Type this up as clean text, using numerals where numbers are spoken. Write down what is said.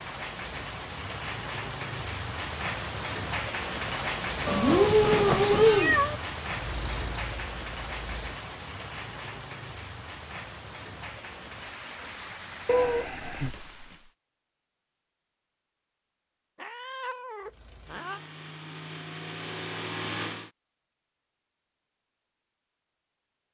(no speech)